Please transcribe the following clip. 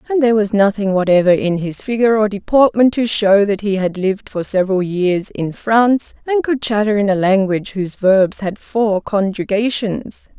and there was nothing whatever in his figure or deportment to show that he had lived for several years in France and could chatter in a language whose verbs had 4 conjugations.